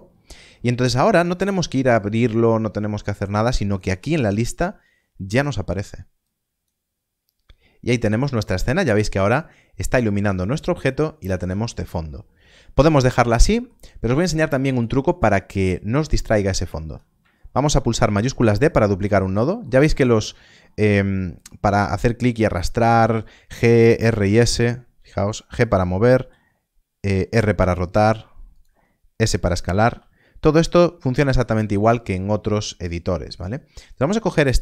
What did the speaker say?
Y entonces ahora no tenemos que ir a abrirlo, no tenemos que hacer nada, sino que aquí en la lista ya nos aparece. Y ahí tenemos nuestra escena, ya veis que ahora está iluminando nuestro objeto y la tenemos de fondo. Podemos dejarla así, pero os voy a enseñar también un truco para que no os distraiga ese fondo. Vamos a pulsar mayúsculas D para duplicar un nodo. Ya veis que para hacer clic y arrastrar, G, R y S, fijaos, G para mover, R para rotar, S para escalar. Todo esto funciona exactamente igual que en otros editores, ¿vale? Entonces vamos a coger